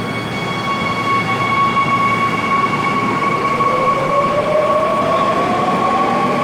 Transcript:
(no speech)